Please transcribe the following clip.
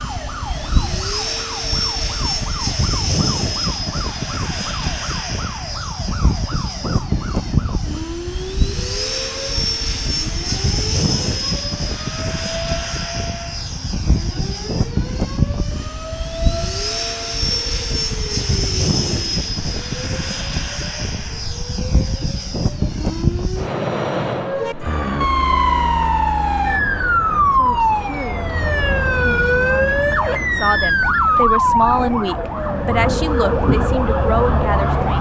Saw them. They were small and weak, but as she looked, they seemed to grow and gather strength.